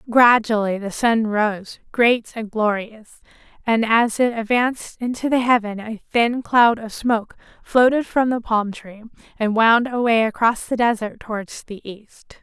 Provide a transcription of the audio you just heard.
Gradually the sun rose, great and glorious, and as it advanced into the heaven, a thin cloud of smoke floated from the palm tree and wound away across the desert towards the east.